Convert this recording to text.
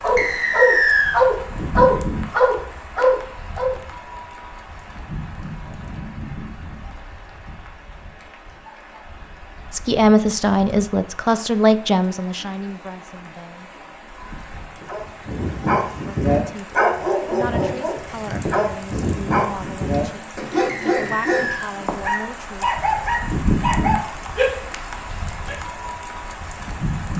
Ski amethystine islets clustered like gems on the shining breasts of the bay. Silky teeth, but not a trace of color appeared in the smooth, marble-like cheeks, as the waxy pallor bore no truth.